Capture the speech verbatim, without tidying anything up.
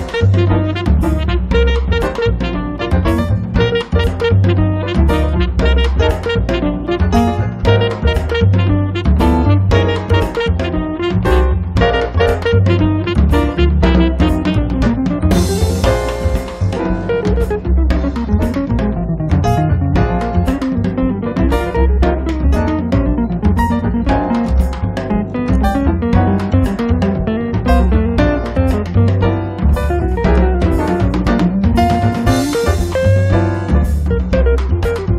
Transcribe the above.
(no speech)